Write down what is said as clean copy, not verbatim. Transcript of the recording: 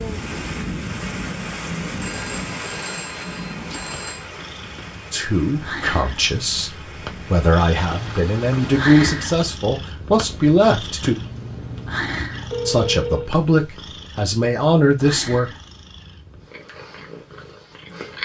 Too conscious. Whether I have been in any degree successful must be left to such of the public as may honor this work.